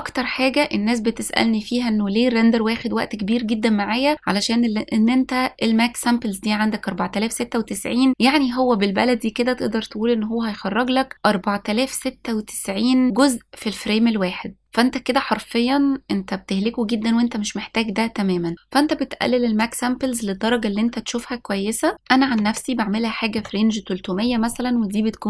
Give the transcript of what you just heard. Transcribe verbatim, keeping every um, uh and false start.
اكتر حاجه الناس بتسالني فيها انه ليه الرندر واخد وقت كبير جدا معايا، علشان ان انت الماك سامبلز دي عندك أربعة آلاف وستة وتسعين، يعني هو بالبلدي كده تقدر تقول ان هو هيخرج لك أربعة آلاف وستة وتسعين جزء في الفريم الواحد، فانت كده حرفيا انت بتهلكه جدا وانت مش محتاج ده تماما. فانت بتقلل الماك سامبلز للدرجه اللي انت تشوفها كويسه. انا عن نفسي بعملها حاجه في رينج ثلاثمية مثلا، ودي بتكون